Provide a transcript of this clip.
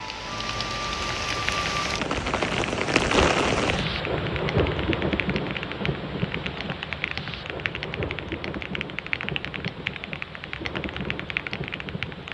(no speech)